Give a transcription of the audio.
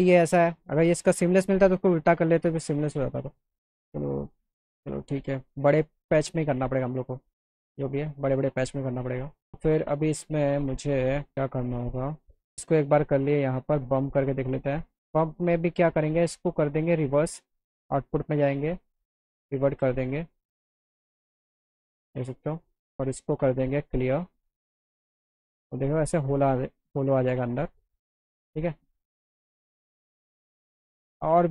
ये ऐसा है, अगर ये इसका सिमलेस मिलता तो उसको उल्टा कर लेते तो सिमलेस हो जाता। तो चलो चलो ठीक है, बड़े पैच में करना पड़ेगा हम लोग को, जो भी है बड़े बड़े पैच में करना पड़ेगा। फिर अभी इसमें मुझे क्या करना होगा, इसको एक बार कर लिए, यहाँ पर बम्प करके देख लेते हैं। बम्प में भी क्या करेंगे, इसको कर देंगे रिवर्स, आउटपुट में जाएंगे, रिवर्ट कर देंगे, देख सकते हो, और इसको कर देंगे क्लियर। तो देखो ऐसे होलो आ जाएगा अंदर, ठीक है। और